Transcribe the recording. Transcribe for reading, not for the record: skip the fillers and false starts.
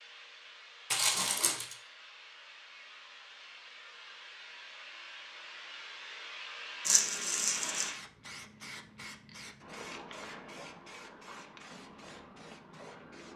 (no speech)